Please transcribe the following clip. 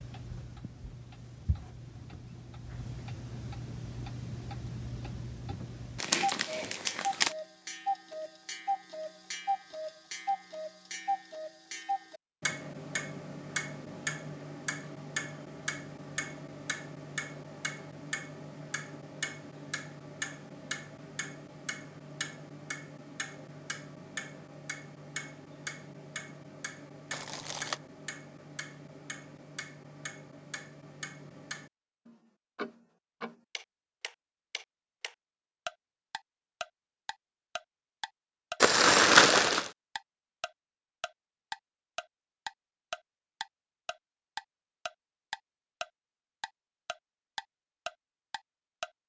(no speech)